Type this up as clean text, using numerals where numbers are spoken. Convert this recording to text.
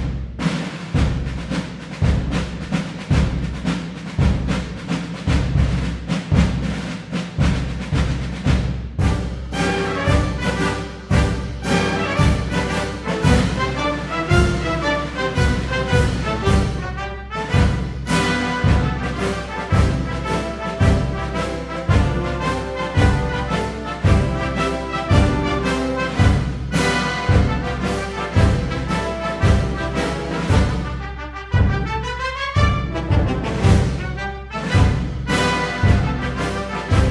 (no speech)